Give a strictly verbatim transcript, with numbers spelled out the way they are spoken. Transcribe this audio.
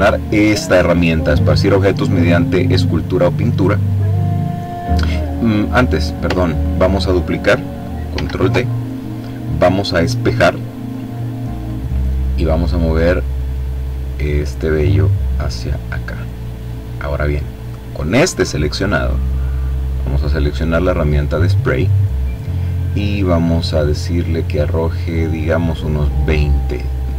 esta herramienta, esparcir objetos mediante escultura o pintura. Antes, perdón, vamos a duplicar, control D, vamos a espejar y vamos a mover este vello hacia acá. Ahora bien, con este seleccionado, vamos a seleccionar la herramienta de spray y vamos a decirle que arroje, digamos, unos veinte